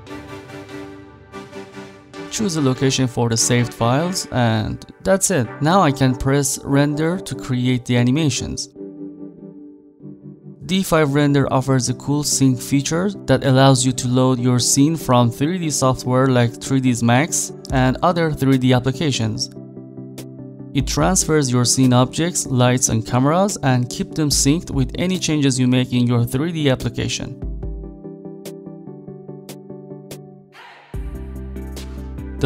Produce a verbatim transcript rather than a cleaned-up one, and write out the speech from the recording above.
Choose a location for the saved files, and that's it. Now I can press render to create the animations. D five Render offers a cool sync feature that allows you to load your scene from three D software like three ds Max and other three D applications. It transfers your scene objects, lights, and cameras and keep them synced with any changes you make in your three D application.